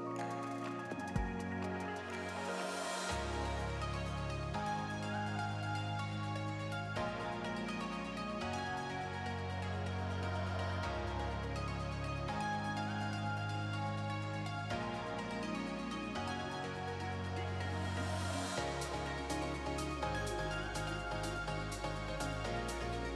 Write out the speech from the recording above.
(no speech)